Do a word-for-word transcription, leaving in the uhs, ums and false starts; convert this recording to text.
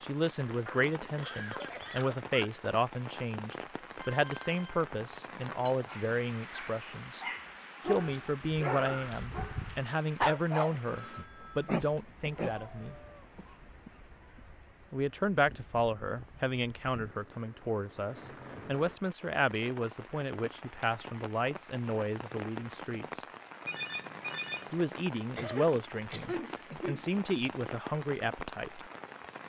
She listened with great attention and with a face that often changed, but had the same purpose in all its varying expressions. Kill me for being what I am, and having ever known her, but don't think that of me. We had turned back to follow her, having encountered her coming towards us, and Westminster Abbey was the point at which he passed from the lights and noise of the leading streets. He was eating as well as drinking, and seemed to eat with a hungry appetite.